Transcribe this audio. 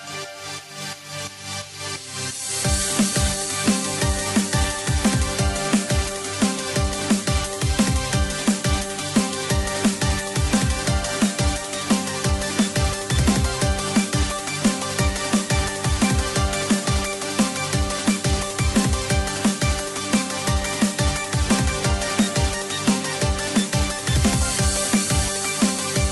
(no speech)